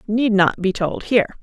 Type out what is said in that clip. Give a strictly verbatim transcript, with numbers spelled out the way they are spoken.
need not be told here.